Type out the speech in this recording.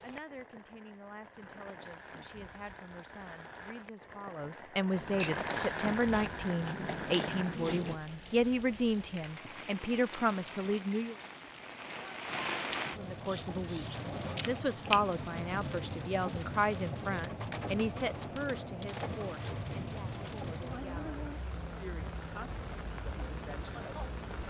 Another, containing the last intelligence she has had from her son, reads as follows, and was dated September 19, 1841. Yet he redeemed him, and Peter promised to leave New York in the course of a week. This was followed by an outburst of yells and cries in front, and he set spurs to his horse and dashed forward at a gallop. Serious consequences of his invention.